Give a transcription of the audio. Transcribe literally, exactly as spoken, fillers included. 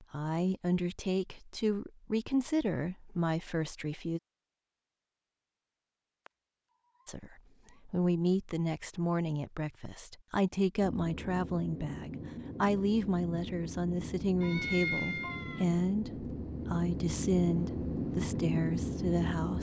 I undertake to reconsider my first refusal. When we meet the next morning at breakfast, I take up my traveling bag. I leave my letters on the sitting room table, and I descend the stairs to the house.